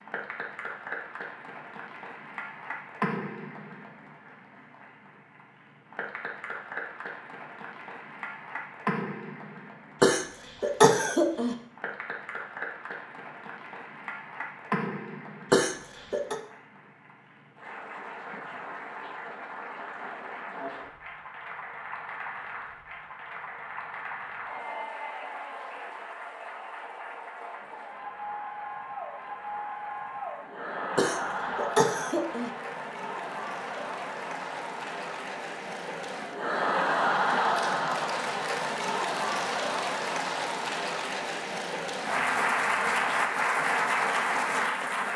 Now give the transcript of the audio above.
(no speech)